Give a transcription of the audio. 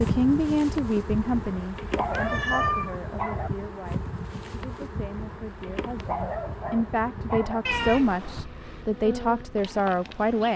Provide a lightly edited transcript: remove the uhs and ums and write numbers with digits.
The king began to weep in company, and to talk to her of her dear wife. She did the same with her dear husband. In fact, they talked so much that they talked their sorrow quite away.